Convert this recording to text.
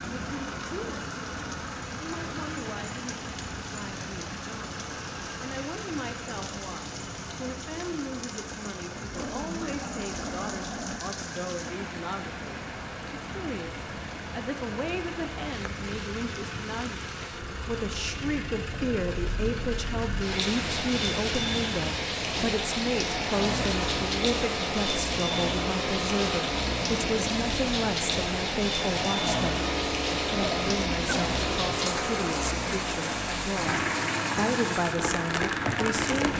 Which is true. You might wonder why I didn't decide to move out. And I wonder myself why. When a family loses its money, people always say the daughters must go and do stenography. It's curious, as if a wave of the hand made you into a stenographer. With a shriek of fear, the ape which held me leaped through the open window, but its mate closed in a terrific death struggle with my preserver, which was nothing less than my faithful watchdog. Can't bring myself to call so hideous a creature a dog. Guided by the sound, we soon